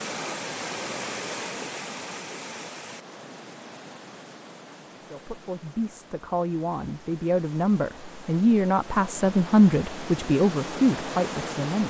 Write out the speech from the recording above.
They'll put forth beasts to call you on, they be out of number, and ye are not past 700, which be over few to fight with so many.